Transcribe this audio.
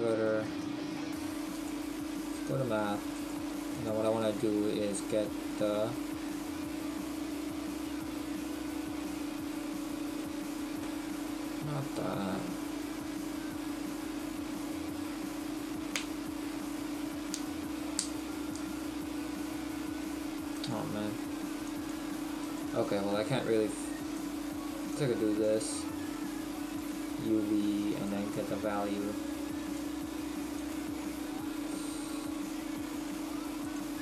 Go to map. Now what I want to do is get the not that. Oh man. Okay, well I can't really. I could do this UV and then get the value.